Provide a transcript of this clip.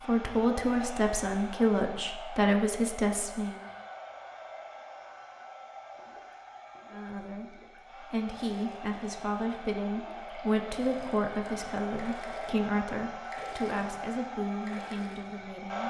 foretold to our stepson Kiloch that it was his destiny. And he, at his father's bidding, went to the court of his cousin, King Arthur, to ask as a boon the hand of the maiden.